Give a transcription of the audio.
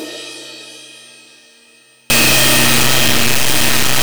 (no speech)